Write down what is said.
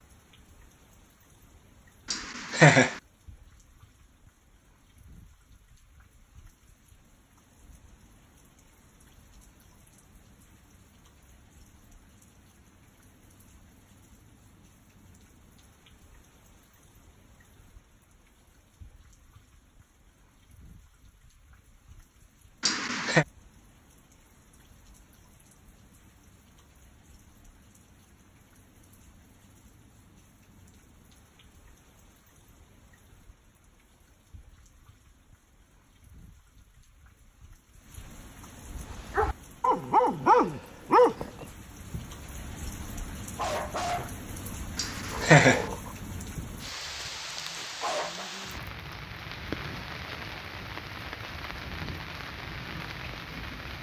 (no speech)